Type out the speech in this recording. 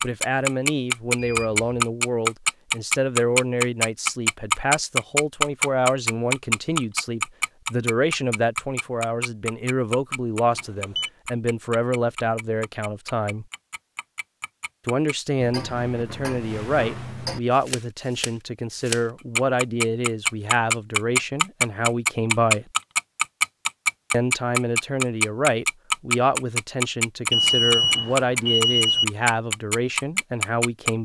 But if Adam and Eve, when they were alone in the world, instead of their ordinary night's sleep, had passed the whole 24 hours in one continued sleep, the duration of that 24 hours had been irrevocably lost to them and been forever left out of their account of time. To understand time and eternity aright, we ought with attention to consider what idea it is we have of duration and how we came by it. And time and eternity aright, we ought with attention to consider what idea it is we have of duration and how we came